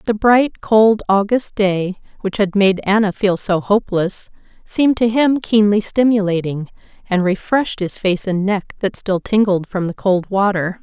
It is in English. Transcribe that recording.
The bright, cold August day, which had made Anna feel so hopeless, seemed to him keenly stimulating, and refreshed his face and neck that still tingled from the cold water.